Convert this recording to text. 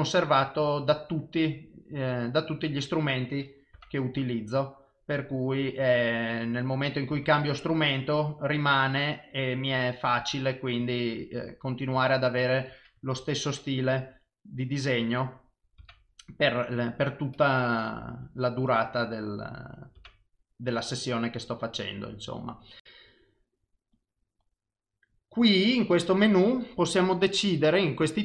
conservato da tutti gli strumenti che utilizzo, per cui nel momento in cui cambio strumento rimane e mi è facile quindi continuare ad avere lo stesso stile di disegno per tutta la durata della sessione che sto facendo, insomma. Qui in questo menu possiamo decidere, in questi